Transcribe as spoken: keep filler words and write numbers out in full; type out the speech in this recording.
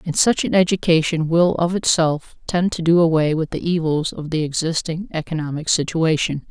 And such an education will of itself tend to do away with the evils of the existing economic situation.